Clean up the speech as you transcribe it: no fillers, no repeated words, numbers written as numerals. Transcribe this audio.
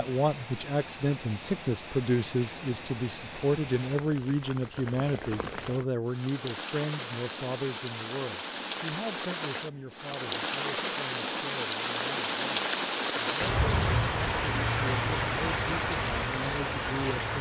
That want which accident and sickness produces is to be supported in every region of humanity, though there were neither friends nor fathers in the world. You have sent me from your fathers a highest form of charity and